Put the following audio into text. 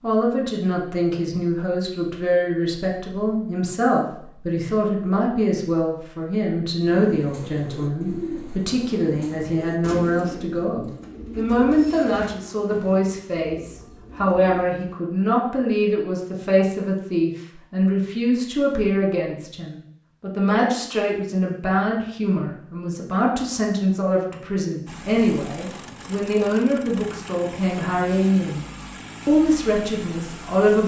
Oliver did not think his new host looked very respectable himself, but he thought it might be as well for him to know the old gentleman, particularly as he had nowhere else to go. The moment the latter saw the boy's face, however, he could not believe it was the face of a thief, and refused to appear against him. But the magistrate was in a bad humour, and was about to sentence Oliver to prison anyway, when the owner of the bookstall came hurrying in. All this wretchedness Oliver